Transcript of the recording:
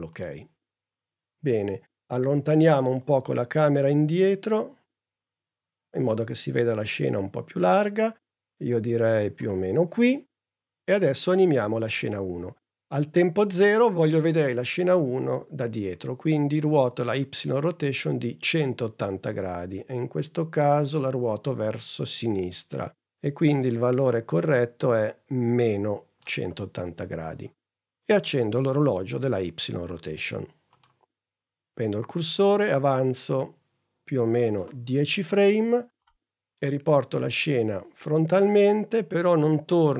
Ok. Bene, allontaniamo un poco la camera indietro in modo che si veda la scena un po' più larga, io direi più o meno qui, e adesso animiamo la scena 1. Al tempo 0 voglio vedere la scena 1 da dietro, quindi ruoto la Y rotation di 180 gradi e in questo caso la ruoto verso sinistra e quindi il valore corretto è meno 180 gradi. E accendo l'orologio della Y rotation. Prendo il cursore, avanzo più o meno 10 frame e riporto la scena frontalmente, però non torno